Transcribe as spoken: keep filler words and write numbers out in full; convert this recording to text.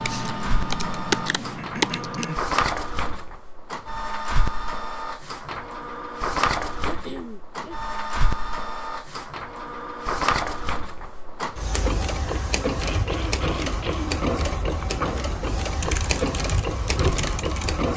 (no speech)